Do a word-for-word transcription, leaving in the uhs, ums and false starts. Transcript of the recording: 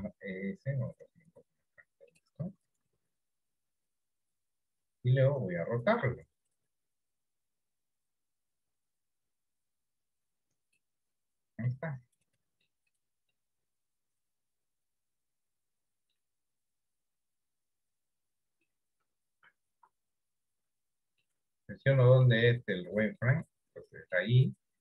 S, vamos a hacer un poco más grande esto. Y luego voy a rotarlo. Ahí está. Menciono dónde es el wireframe, entonces ahí